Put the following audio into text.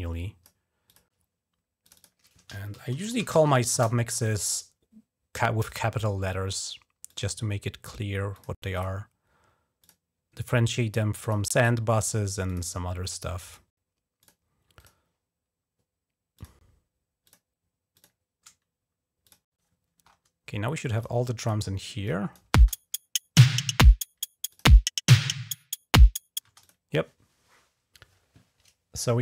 And I usually call my submixes with capital letters, just to make it clear what they are. Differentiate them from sand buses and some other stuff. Okay, now we should have all the drums in here. Yep. So we